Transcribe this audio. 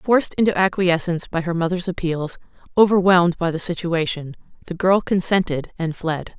Forced into acquiescence by her mother's appeals, overwhelmed by the situation, the girl consented and fled.